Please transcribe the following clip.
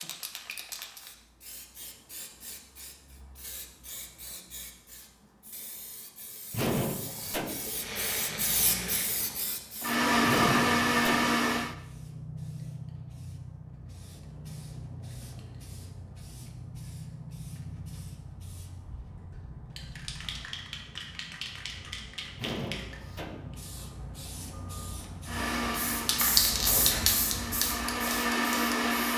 (no speech)